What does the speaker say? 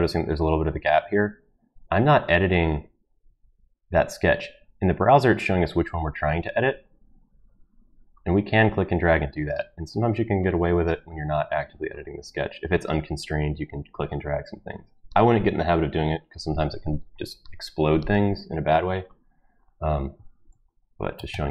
Noticing there's a little bit of a gap here. I'm not editing that sketch. In the browser, it's showing us which one we're trying to edit. And we can click and drag and do that. And sometimes you can get away with it when you're not actively editing the sketch. If it's unconstrained, you can click and drag some things. I wouldn't get in the habit of doing it because sometimes it can just explode things in a bad way. But just showing